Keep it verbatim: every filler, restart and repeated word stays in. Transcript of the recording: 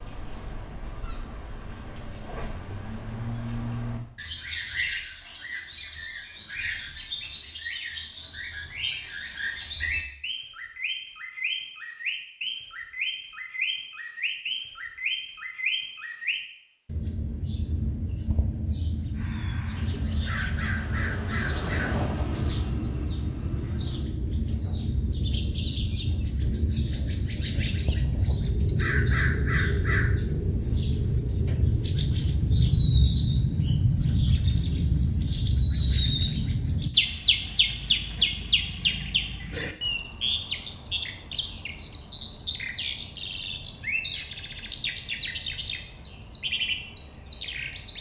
(no speech)